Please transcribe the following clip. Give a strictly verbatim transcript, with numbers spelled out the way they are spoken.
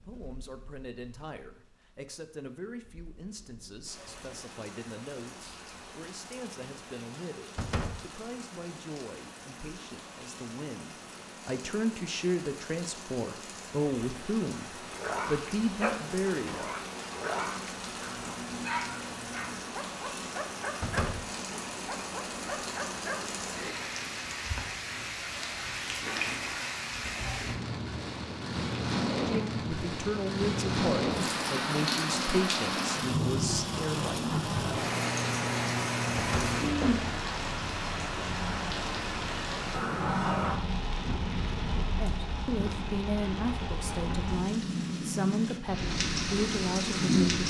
Poems are printed entire, except in a very few instances specified in the notes where a stanza has been omitted. Surprised by joy, impatient as the wind, I turn to share the transport. Oh, with whom? But deep buried. Eternal winds of heart, like nature's patience with was airlight. Who, being in an affable state of mind, summoned the pebble, blew it out of the